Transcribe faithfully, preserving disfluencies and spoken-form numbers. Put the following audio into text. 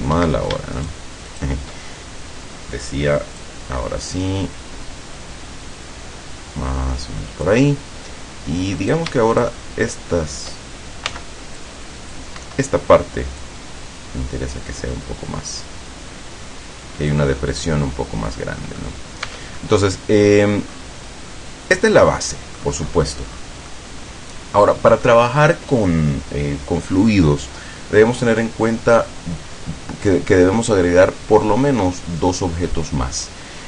mal ahora, ¿no? Decía, ahora sí, más o menos por ahí. Y digamos que ahora estas esta parte me interesa que sea un poco más, que hay una depresión un poco más grande, ¿no? Entonces eh, esta es la base, por supuesto. Ahora, para trabajar con, eh, con fluidos debemos tener en cuenta que, que debemos agregar por lo menos dos objetos más.